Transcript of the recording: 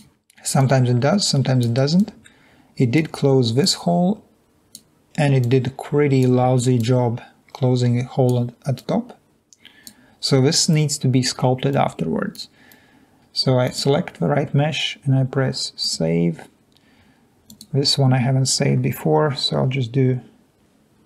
Sometimes it does, sometimes it doesn't. It did close this hole, and it did a pretty lousy job closing a hole at the top. So this needs to be sculpted afterwards. So I select the right mesh and I press save. This one I haven't saved before, so I'll just do